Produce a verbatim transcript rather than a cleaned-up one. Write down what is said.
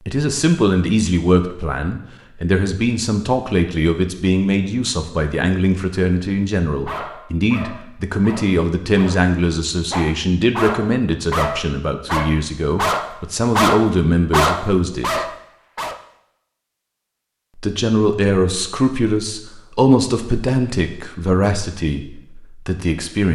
It is a simple and easily worked plan, and there has been some talk lately of its being made use of by the angling fraternity in general. Indeed, the committee of the Thames Anglers Association did recommend its adoption about two years ago, but some of the older members opposed it. The general air of scrupulous, almost of pedantic veracity that the experience